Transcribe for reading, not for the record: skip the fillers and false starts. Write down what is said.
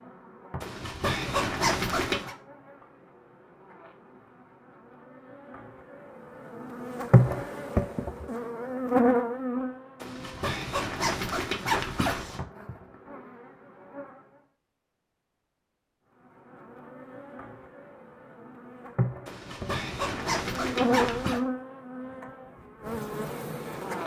(no speech)